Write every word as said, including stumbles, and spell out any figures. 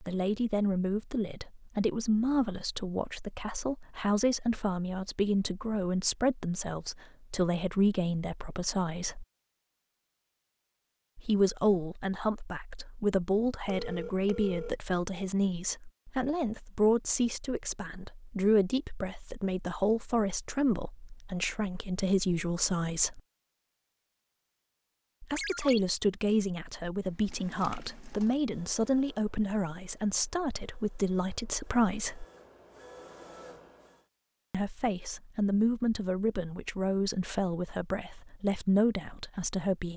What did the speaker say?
The lady then removed the lid, and it was marvellous to watch the castle, houses and farmyards begin to grow and spread themselves till they had regained their proper size. He was old and hump-backed, with a bald head and a grey beard that fell to his knees. At length Broad ceased to expand, drew a deep breath that made the whole forest tremble, and shrank into his usual size. As the tailor stood gazing at her with a beating heart, the maiden suddenly opened her eyes and started with delighted surprise. Her face and the movement of a ribbon which rose and fell with her breath left no doubt as to her being